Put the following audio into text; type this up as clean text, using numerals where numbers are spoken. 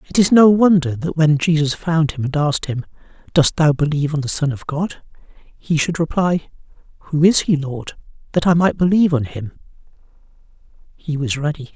It is no wonder that when Jesus found him and asked him, "Dost thou believe on the Son of God?" he should reply, "Who is he, Lord, that I might believe on him?" He was ready.